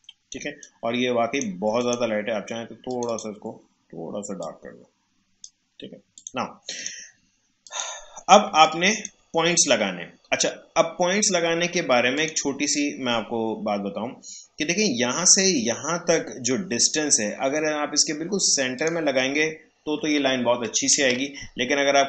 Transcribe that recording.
ठीक है। और ये वाकई बहुत ज़्यादा लाइट है, आप चाहें तो थोड़ा सा इसको थोड़ा सा डार्क कर दो, ठीक है ना। अब आपने पॉइंट्स लगाने। अच्छा, अब पॉइंट्स लगाने के बारे में एक छोटी सी मैं आपको बात बताऊं कि देखिए यहाँ से यहाँ तक जो डिस्टेंस है, अगर आप इसके बिल्कुल सेंटर में लगाएंगे तो ये लाइन बहुत अच्छी सी आएगी, लेकिन अगर आप